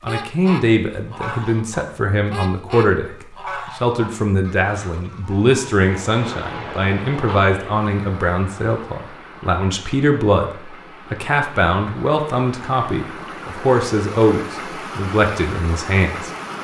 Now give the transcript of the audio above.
On a cane daybed that had been set for him on the quarterdeck, sheltered from the dazzling, blistering sunshine by an improvised awning of brown sailcloth, lounged Peter Blood, a calf-bound, well-thumbed copy of Horace's Odes, neglected in his hands.